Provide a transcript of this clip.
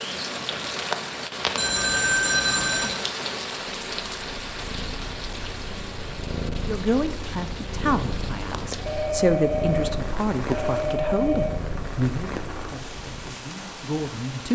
You're going to have to tell me, I asked, so that the interested party will try to get hold of you. No, Gordon,